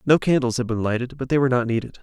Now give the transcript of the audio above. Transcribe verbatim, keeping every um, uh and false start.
No candles had been lighted, but they were not needed.